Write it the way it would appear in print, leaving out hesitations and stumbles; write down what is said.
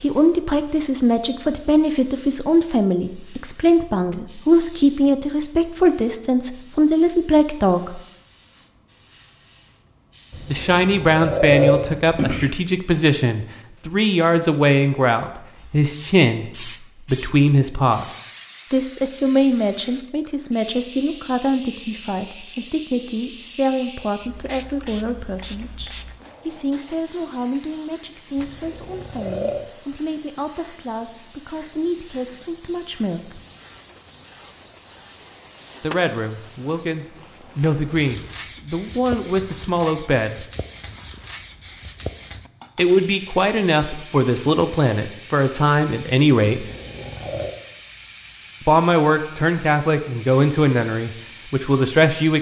He only practices magic for the benefit of his own family, explained Bungle, who was keeping at a respectful distance from the little black dog. The shiny brown spaniel took up a strategic position 3 yards away and growled, his chin between his paws. This, as you may imagine, made His Majesty look rather undignified, and dignity is very important to every royal personage. He thinks there is no harm in doing magic things for his own family, and he may be out of class because the neat cats drink too much milk. The red room. Wilkins. No, the green. The one with the small oak bed. It would be quite enough for this little planet, for a time at any rate. Bomb my work, turn Catholic, and go into a nunnery, which will distress you